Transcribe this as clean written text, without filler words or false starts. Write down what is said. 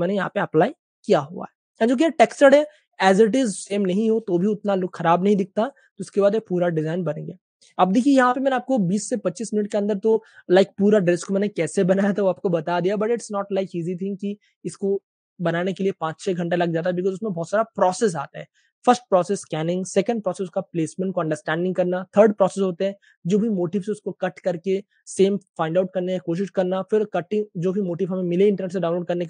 मैंने यहाँ पे अप्लाई किया हुआ है। जो कि टेक्सचर्ड है, एज इट इज सेम नहीं हो तो भी उतना लुक खराब नहीं दिखता, तो उसके बाद ये पूरा डिजाइन बन गया। अब देखिए यहाँ पे मैंने आपको 20 से 25 मिनट के अंदर तो लाइक पूरा ड्रेस को मैंने कैसे बनाया था वो आपको बता दिया, but it's not like easy thing कि इसको बनाने के लिए 5-6 घंटे लग जाता है, बिकॉज उसमें बहुत सारा प्रोसेस आता है। First process scanning, second process उसका प्लेसमेंट को अंडरस्टैंडिंग करना, थर्ड प्रोसेस होते हैं जो भी मोटिव से उसको कट करके सेम फाइंड आउट करने की कोशिश करना, फिर कटिंग जो भी मोटिव हमें मिले इंटरनेट से डाउनलोड करने के